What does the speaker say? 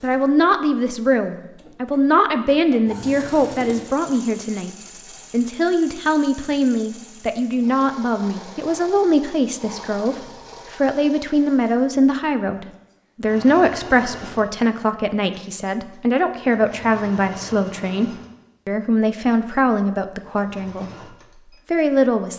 But I will not leave this room. I will not abandon the dear hope that has brought me here tonight, until you tell me plainly that you do not love me. It was a lonely place, this grove, for it lay between the meadows and the high road. There is no express before 10 o'clock at night, he said, and I don't care about traveling by a slow train, whom they found prowling about the quadrangle. Very little was